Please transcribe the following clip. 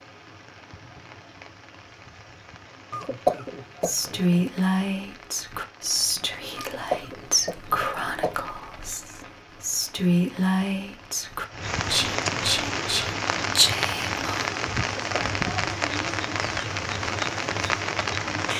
Streetlight Chronicles. Streetlight